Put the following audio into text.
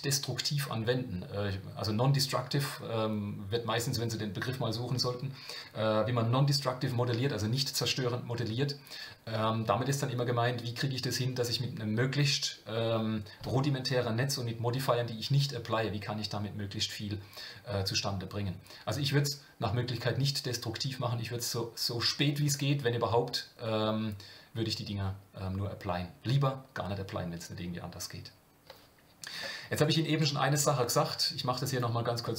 destruktiv anwenden. Also non-destructive wird meistens, wenn Sie den Begriff mal suchen sollten, wie man non-destructive modelliert, also nicht zerstörend modelliert. Damit ist dann immer gemeint, wie kriege ich das hin, dass ich mit einem möglichst rudimentären Netz und mit Modifiern, die ich nicht applye, wie kann ich damit möglichst viel zustande bringen. Also ich würde es nach Möglichkeit nicht destruktiv machen, ich würde es so spät wie es geht, wenn überhaupt, würde ich die Dinger nur applyen. Lieber gar nicht applyen, wenn es nicht irgendwie anders geht. Jetzt habe ich Ihnen eben schon eine Sache gesagt, ich mache das hier nochmal ganz kurz